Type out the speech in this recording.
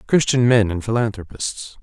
Christian men and philanthropists.